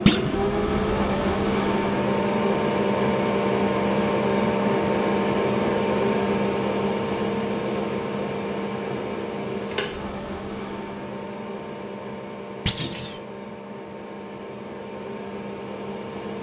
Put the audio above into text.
(no speech)